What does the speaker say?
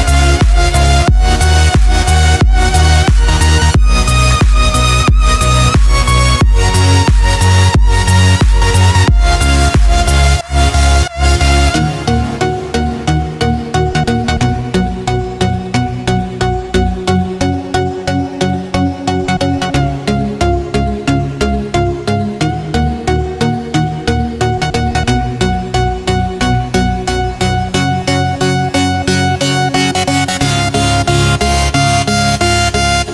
(no speech)